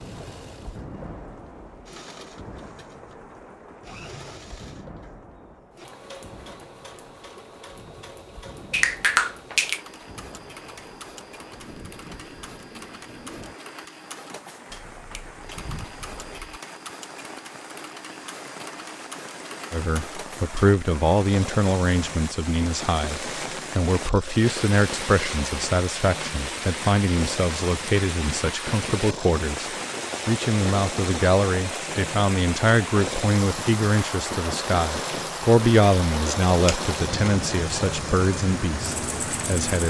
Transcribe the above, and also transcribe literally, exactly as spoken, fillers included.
Approved of all the internal arrangements of Nina's hive, and were profuse in their expressions of satisfaction at finding themselves located in such comfortable quarters. Reaching the mouth of the gallery, they found the entire group pointing with eager interest to the sky. Corby Island was now left to the tenancy of such birds and beasts as had